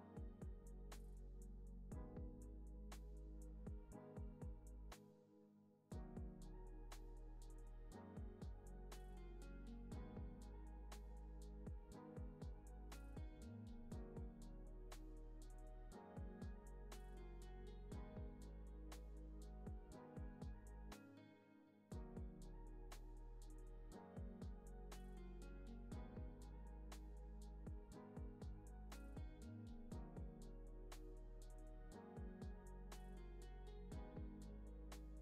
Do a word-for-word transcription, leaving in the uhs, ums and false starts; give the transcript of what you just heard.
(no speech)